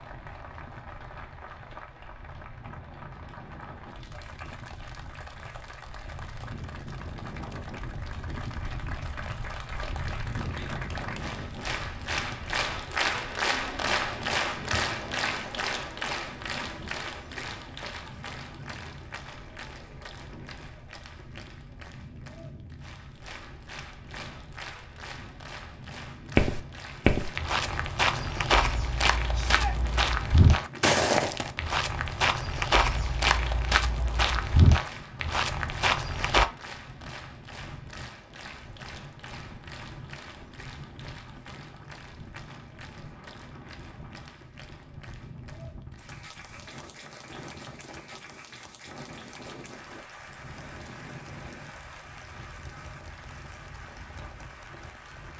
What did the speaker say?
(no speech)